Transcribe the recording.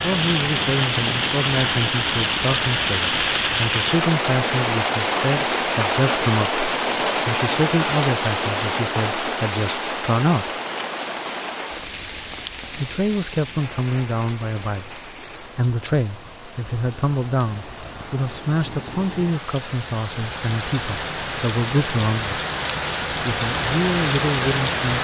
All he was waiting to report attention to his stalking trail, and to certain fashions which he said had just come up, and to certain other fashions which he said had just gone up. The tray was kept from tumbling down by a Bible, and the tray, if it had tumbled down, would have smashed a quantity of cups and saucers and a teapot that were grouped around it, with a little wooden stand